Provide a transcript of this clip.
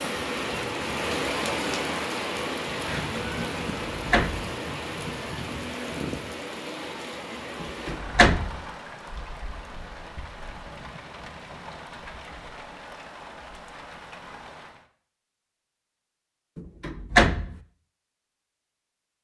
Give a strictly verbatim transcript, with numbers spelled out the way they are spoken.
(no speech)